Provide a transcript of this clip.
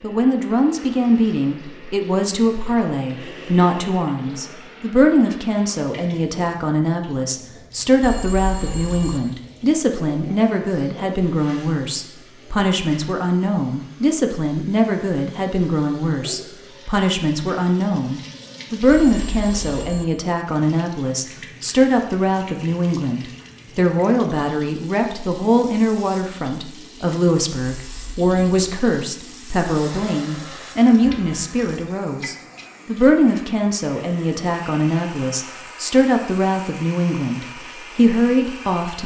But when the drums began beating, it was to a parley, not to arms. The burning of Canso and the attack on Annapolis stirred up the wrath of New England. Discipline, never good, had been growing worse. Punishments were unknown. Discipline, never good, had been growing worse. Punishments were unknown. The burning of Canso and the attack on Annapolis stirred up the wrath of New England. Their royal battery wrecked the whole inner waterfront of Louisburg. Warren was cursed, Pepperell blamed, and a mutinous spirit arose. The burning of Canso and the attack on Annapolis stirred up the wrath of New England. He hurried off to